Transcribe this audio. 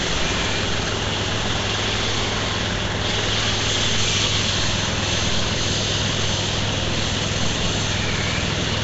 (no speech)